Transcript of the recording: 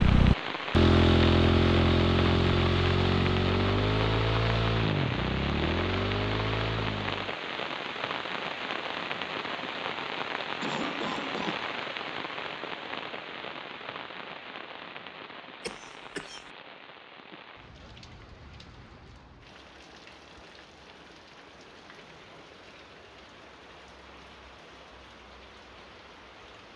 (no speech)